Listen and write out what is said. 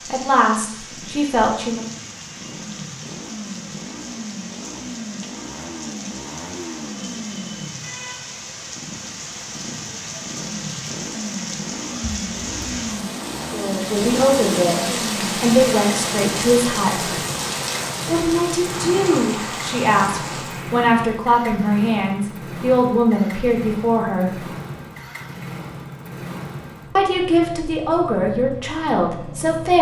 At last, she felt she must. Really opened it, and they went straight to his hut. "What am I to do?" she asked, when after clapping her hands, the old woman appeared before her. "Why do you give to the ogre your child so fair?"